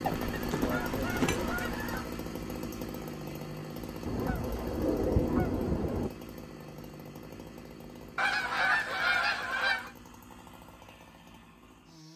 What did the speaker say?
(no speech)